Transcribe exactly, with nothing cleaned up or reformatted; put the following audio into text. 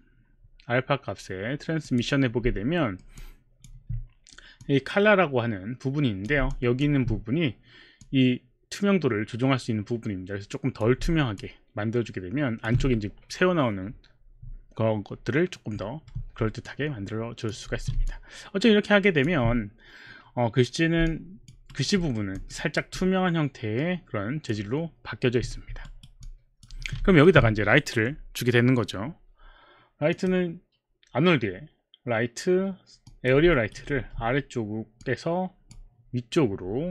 알파 값의 트랜스미션해 보게 되면 이 칼라라고 하는 부분이 있는데요. 여기 있는 부분이 이 투명도를 조정할 수 있는 부분입니다. 그래서 조금 덜 투명하게 만들어주게 되면 안쪽에 이제 새어나오는 그런 것들을 조금 더 그럴듯하게 만들어 줄 수가 있습니다. 어쨌든 이렇게 하게 되면 어, 글씨는 글씨 부분은 살짝 투명한 형태의 그런 재질로 바뀌어져 있습니다. 그럼 여기다가 이제 라이트를 주게 되는 거죠. 라이트는 아놀드의 라이트 에어리어 라이트를 아래쪽에서 위쪽으로